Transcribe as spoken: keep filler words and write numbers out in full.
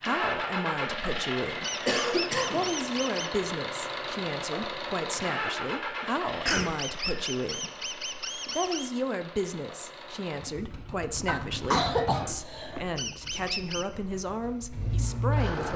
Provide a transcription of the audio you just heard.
How am I to put you in? What is your business? She answered, quite snappishly. How am I to put you in? That is your business, she answered, quite snappishly. And, catching her up in his arms, he sprang with her